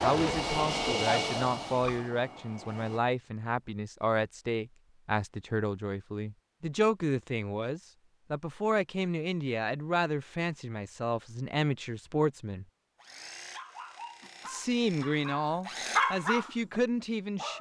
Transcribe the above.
How is it possible that I should not follow your directions when my life and happiness are at stake?" asked the turtle joyfully. The joke of the thing was that before I came to India, I'd rather fancied myself as an amateur sportsman. "Seem, Greenall, as if you couldn't even